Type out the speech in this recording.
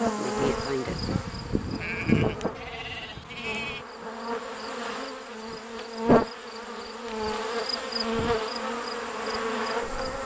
We can't find it.